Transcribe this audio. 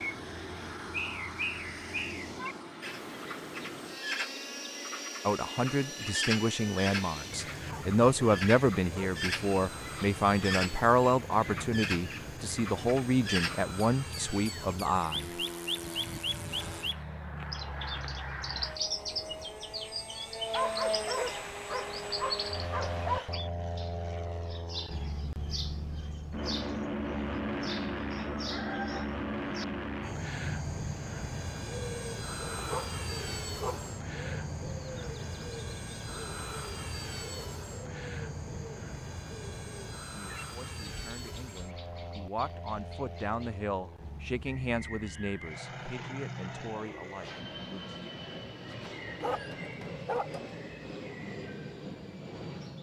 Out 100 distinguishing landmarks, and those who have never been here before may find an unparalleled opportunity to see the whole region at one sweep of the eye. Walked on foot down the hill, shaking hands with his neighbors, patriot and Tory alike.